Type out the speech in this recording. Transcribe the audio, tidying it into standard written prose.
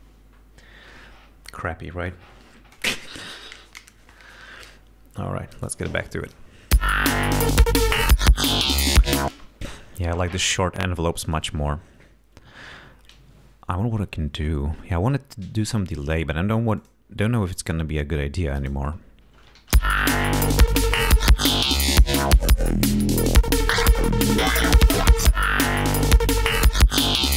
Crappy, right? All right, let's get back to it. Yeah, I like the short envelopes much more. I wonder what I can do. Yeah, I wanted to do some delay, but I don't know if it's gonna be a good idea anymore.